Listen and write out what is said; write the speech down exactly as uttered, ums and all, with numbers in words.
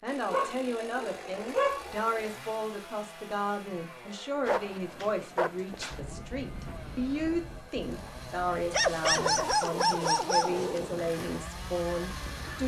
And I'll tell you another thing. Darius bawled across the garden. Assuredly his voice would reach the street. Do you think Darius laughed on his heavy, desolating scorn?